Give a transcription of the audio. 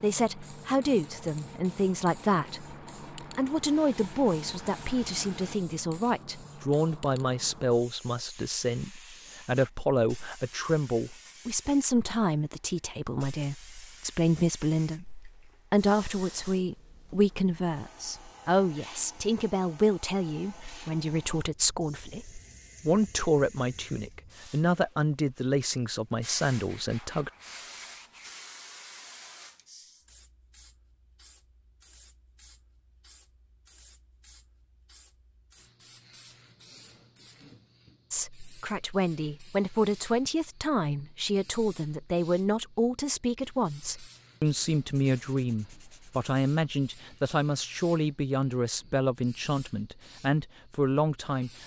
They said how-do to them and things like that. And what annoyed the boys was that Peter seemed to think this all right. Drawn by my spells must descend, and Apollo a tremble. We spent some time at the tea table, my dear, explained Miss Belinda. And afterwards we converse. Oh yes, Tinkerbell will tell you, Wendy retorted scornfully. One tore at my tunic, another undid the lacings of my sandals and tugged. Cried Wendy, when for the 20th time she had told them that they were not all to speak at once. It seemed to me a dream, but I imagined that I must surely be under a spell of enchantment, and for a long time